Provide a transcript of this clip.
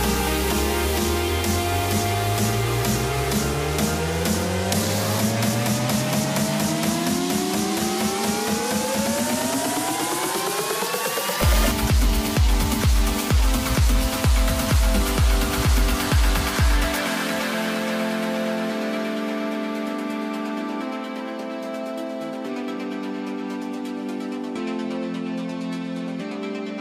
(no speech)